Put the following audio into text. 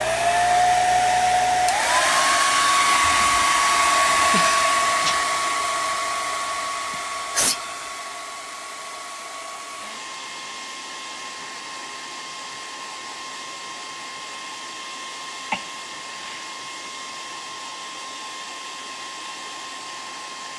(no speech)